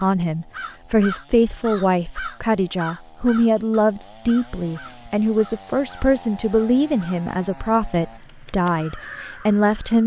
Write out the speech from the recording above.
on him for his faithful wife, Khadijah, whom he had loved deeply and who was the first person to believe in him as a prophet, died and left him